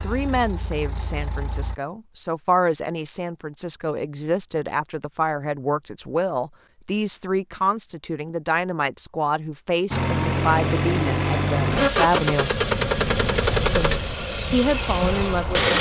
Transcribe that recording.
3 men saved San Francisco. So far as any San Francisco existed after the fire had worked its will, these 3 constituting the dynamite squad who faced and defied the demon at Venice Avenue. He had fallen in love with her.